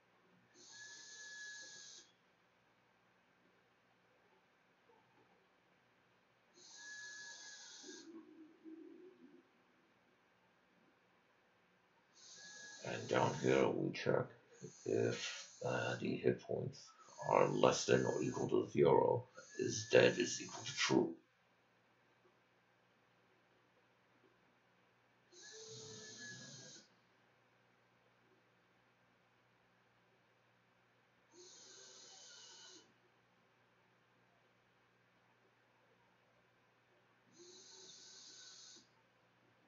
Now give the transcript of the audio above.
And down here we check if the hit points are less than or equal to 0, is dead is equal to true.